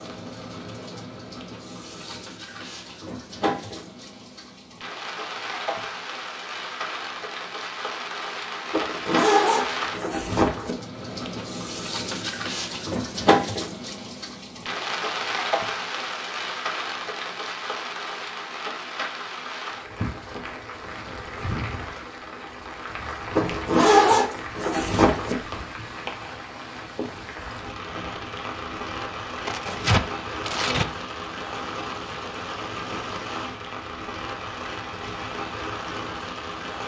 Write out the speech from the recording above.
(no speech)